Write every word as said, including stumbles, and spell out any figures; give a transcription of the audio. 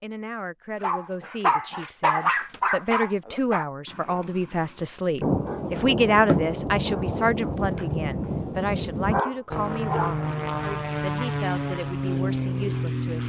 In an hour, Creta will go see, the chief said, but better give two hours for all to be fast asleep. If we get out of this, I shall be Sergeant Blunt again, but I should like you to call me Ronald. But he felt that it would be worse than useless to attempt